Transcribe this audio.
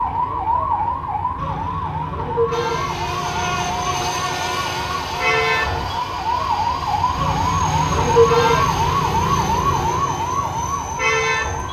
(no speech)